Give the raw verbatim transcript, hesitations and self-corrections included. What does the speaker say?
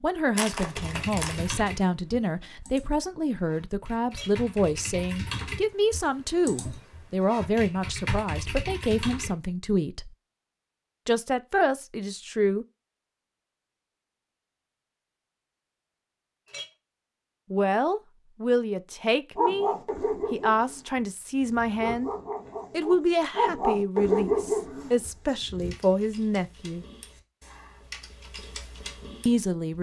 When her husband came home and they sat down to dinner, they presently heard the crab's little voice saying, "Give me some too." They were all very much surprised, but they gave him something to eat. Just at first, it is true. "Well, will you take me?" he asked, trying to seize my hand. "It will be a happy release, especially for his nephew." Easily